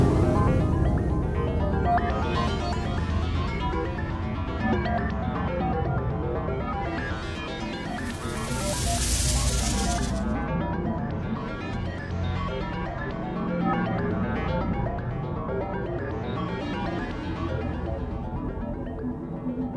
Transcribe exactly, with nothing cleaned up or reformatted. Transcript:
(no speech)